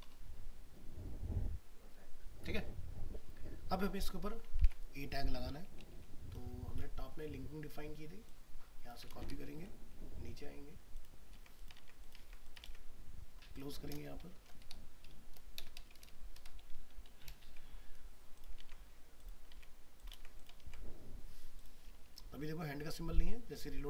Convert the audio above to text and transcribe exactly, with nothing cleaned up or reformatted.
ठीक है। अब हमें इसके ऊपर ए टैग लगाना है, तो हमने टॉप में लिंकिंग डिफाइन की थी, यहाँ से कॉपी करेंगे, नीचे आएंगे, क्लोज करेंगे यहाँ पर, अभी देखो हैंड का सिंबल नहीं है, जैसे रिलोड